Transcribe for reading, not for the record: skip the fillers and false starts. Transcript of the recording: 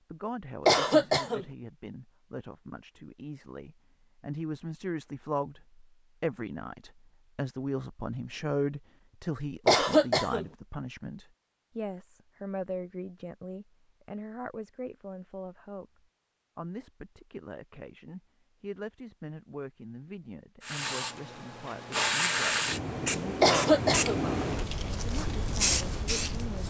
The god, however, considered that he had been let off much too easily, and he was mysteriously flogged every night, as the weals upon him showed, till he ultimately died of the punishment. "Yes," her mother agreed gently, and her heart was grateful and full of hope. On this particular occasion he had left his men at work in the vineyard, and was resting quietly at midday.